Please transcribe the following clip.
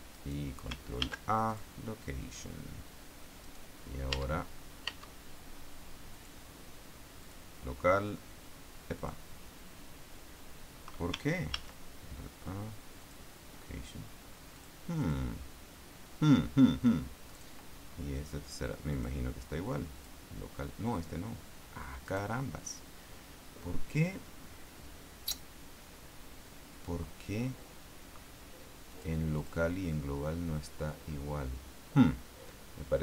y control A, location. Y ahora local. Epa, ¿por qué? Y este será, me imagino que está igual. Local, no, este no. Ah, carambas. ¿Por qué? ¿Por qué en local y en global no está igual? Me parece